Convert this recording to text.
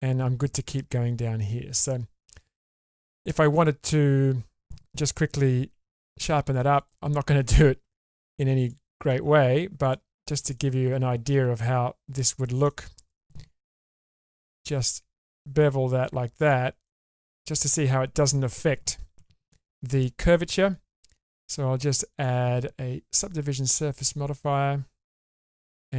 and I'm good to keep going down here. So if I wanted to just quickly sharpen that up, I'm not going to do it in any great way, but just to give you an idea of how this would look, just bevel that like that, just to see how it doesn't affect the curvature. So I'll just add a subdivision surface modifier